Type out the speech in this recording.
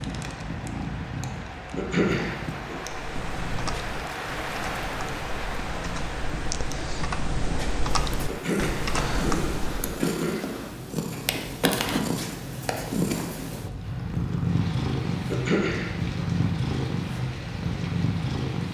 (no speech)